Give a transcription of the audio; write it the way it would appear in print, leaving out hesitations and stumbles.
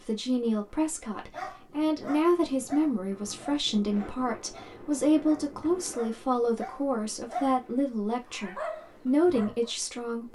the genial Prescott, and now that his memory was freshened in part, was able to closely follow the course of that little lecture, noting each strong